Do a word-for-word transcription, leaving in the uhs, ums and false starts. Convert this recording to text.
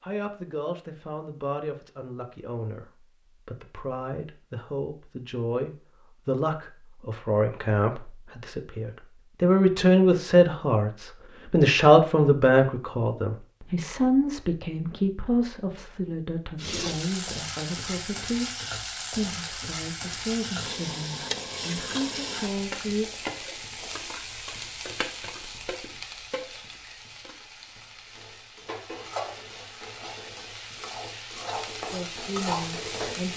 High up the gulch they found the body of its unlucky owner, but the pride, the hope, the joy, the luck of Roaring Camp had disappeared. They were returning with sad hearts when the shout from the bank recalled them. His sons became keepers of Philodotos' house and other properties, then his wife was servant to him, and Peter shortly was renamed and